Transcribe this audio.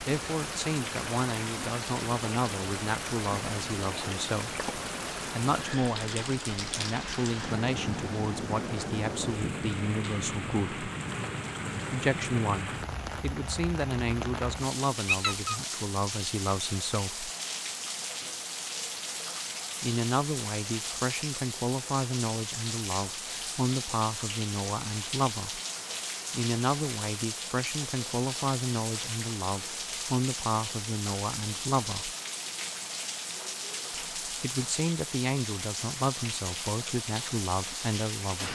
Therefore it seems that one angel does not love another with natural love as he loves himself, and much more has everything a natural inclination towards what is the absolutely universal good. Objection 1. It would seem that an angel does not love another with natural love as he loves himself. In another way, the expression can qualify the knowledge and the love on the path of the knower and lover. In another way, the expression can qualify the knowledge and the love on the path of the knower and lover. It would seem that the angel does not love himself both with natural love and as lover.